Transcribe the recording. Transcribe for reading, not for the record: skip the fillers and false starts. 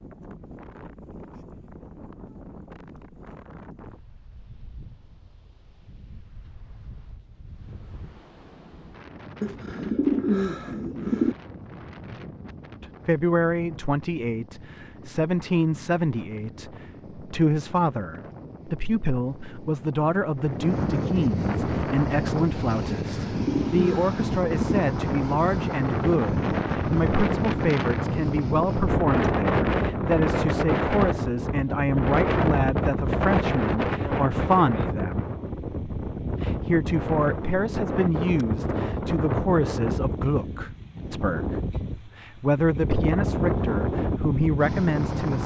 February 28, 1778, to his father. The pupil was the daughter of the Duc de Guines, an excellent flautist. The orchestra is said to be large and good, and my principal favorites can be well performed there, that is to say choruses, and I am right glad that the Frenchmen are fond of them. Heretofore Paris has been used to the choruses of Gluck. Whether the pianist Richter, whom he recommends to